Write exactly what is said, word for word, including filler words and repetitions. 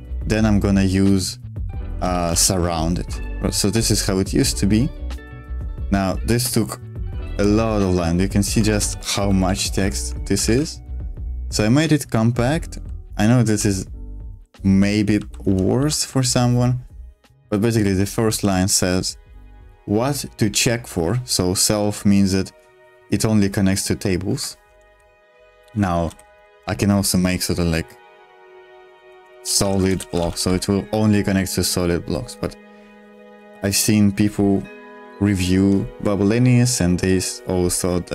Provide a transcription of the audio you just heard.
then I'm gonna use uh, surround it. So this is how it used to be. Now this took a lot of land. You can see just how much text this is. So I made it compact. I know this is maybe worse for someone, but basically the first line says what to check for. So self means that it only connects to tables. Now I can also make sort of like solid blocks, so it will only connect to solid blocks. But I've seen people review Bubblenius and they always thought that